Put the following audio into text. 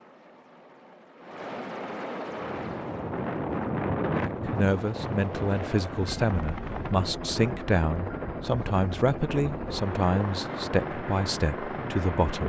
Weak nervous, mental, and physical stamina must sink down, sometimes rapidly, sometimes step by step, to the bottom.